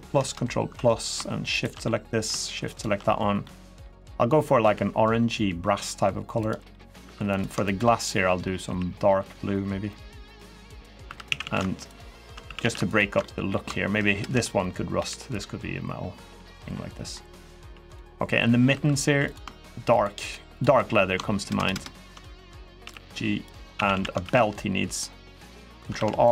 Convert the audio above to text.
plus, Control plus, and shift select this, shift select that one. I'll go for like an orangey brass type of color. And then for the glass here, I'll do some dark blue maybe. And just to break up the look here, maybe this one could rust. This could be a metal thing like this. Okay, and the mittens here, dark leather comes to mind. G, and a belt he needs. Control R.